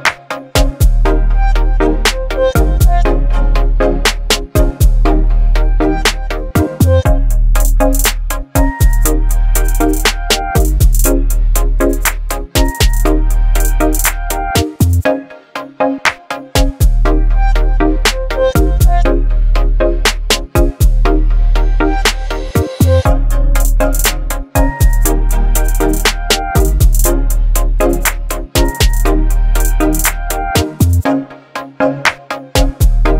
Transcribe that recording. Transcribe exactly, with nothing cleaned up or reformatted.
(no speech)